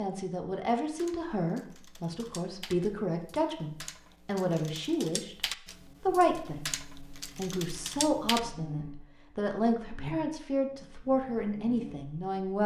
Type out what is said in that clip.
Fancy that whatever seemed to her must, of course, be the correct judgment, and whatever she wished, the right thing, and grew so obstinate that at length her parents feared to thwart her in anything, knowing well